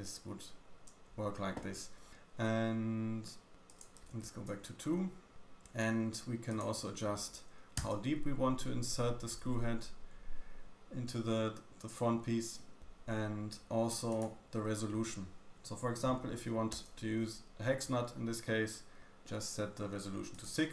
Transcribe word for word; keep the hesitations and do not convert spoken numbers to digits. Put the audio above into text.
this would work like this. And let's go back to two. And we can also adjust how deep we want to insert the screw head into the, the front piece, and also the resolution. So for example, if you want to use a hex nut, in this case, just set the resolution to six.